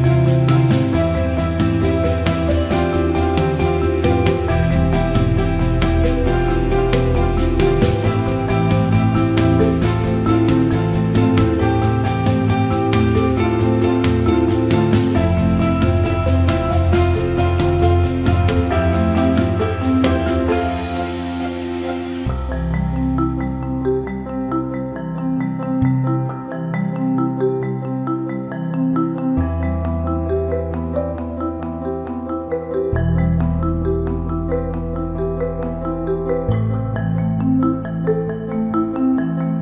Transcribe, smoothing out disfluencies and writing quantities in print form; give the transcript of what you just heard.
(no speech)